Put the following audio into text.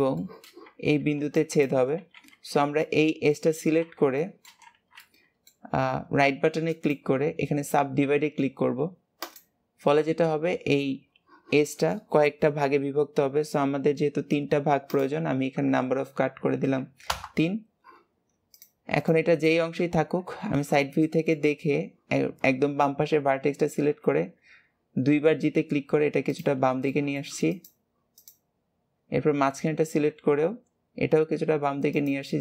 এবং এই বিন্দুতে ছেদ হবে। সো আমরা এই এসটা সিলেক্ট করে রাইট বাটনে ক্লিক করে এখানে সাব ডিভাইডে ক্লিক করব। ফলে যেটা হবে এই এসটা কয়েকটা ভাগে বিভক্ত হবে। সো আমাদের যেহেতু 3টা ভাগ প্রয়োজন, আমি এখানে নাম্বার অফ কাট করে দিলাম 3। এখন এটা যেই অংশেই থাকুক আমি সাইড ভিউ থেকে দেখে একদম বাম পাশে ভার্টেক্সটা সিলেক্ট করে 2বার জিতে ক্লিক করে এটা কিছুটা বাম দিকে নিয়ে আসছি। এরপর মাঝখানেটা সিলেক্ট করেও এটাও কিছুটা বাম দিকে নিয়ে আসছি।